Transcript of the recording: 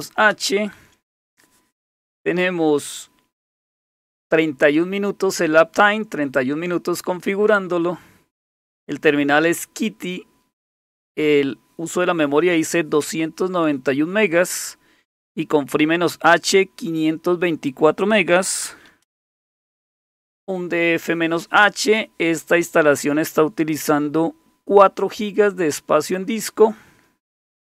H. Tenemos 31 minutos el uptime, 31 minutos configurándolo. El terminal es Kitty. El uso de la memoria dice 291 megas. Y con free-h 524 megas. Un df-h. Esta instalación está utilizando 4 GB de espacio en disco.